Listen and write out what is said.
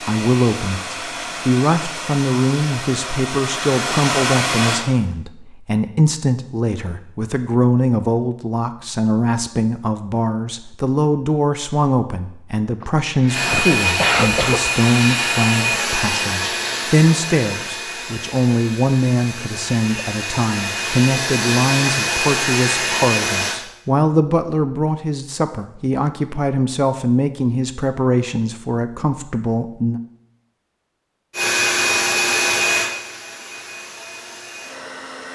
I will open it." He rushed from the room with his paper still crumpled up in his hand. An instant later, with a groaning of old locks and a rasping of bars, the low door swung open, and the Prussians poured into the stone-flagged passage. Thin stairs, which only one man could ascend at a time, connected lines of tortuous corridors. While the butler brought his supper, he occupied himself in making his preparations for a comfortable